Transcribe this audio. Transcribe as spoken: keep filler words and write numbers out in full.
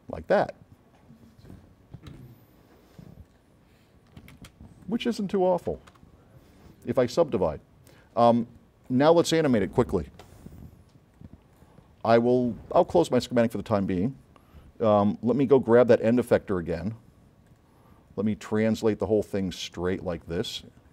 like that, which isn't too awful if I subdivide. Um, now let's animate it quickly. I will, I'll close my schematic for the time being. Um, let me go grab that end effector again. Let me translate the whole thing straight like this.